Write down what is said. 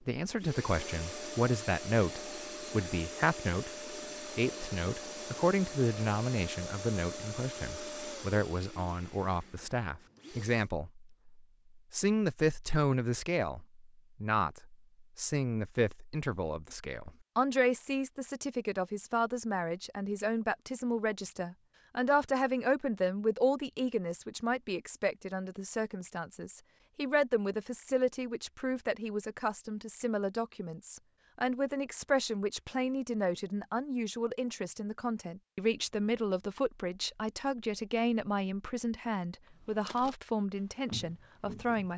The answer to the question, what is that note, would be half note, eighth note, according to the denomination of the note in question, whether it was on or off the staff. Example: sing the fifth tone of the scale, not sing the fifth interval of the scale. Andre seized the certificate of his father's marriage and his own baptismal register, and after having opened them with all the eagerness which might be expected under the circumstances, he read them with a facility which proved that he was accustomed to similar documents, and with an expression which plainly denoted an unusual interest in the content. He reached the middle of the footbridge. I tugged yet again at my imprisoned hand, with a half-formed intention of throwing myself